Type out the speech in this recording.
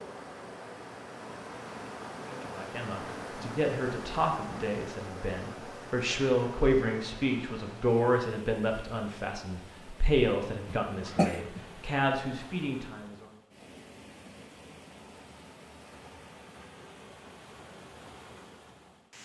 Emma to get her to talk of the days that had been. Her shrill, quavering speech was of doors that had been left unfastened, pails that had gotten mislaid, calves whose feeding time was on.